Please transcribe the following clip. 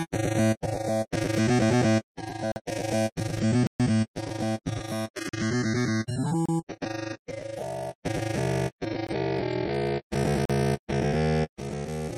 (no speech)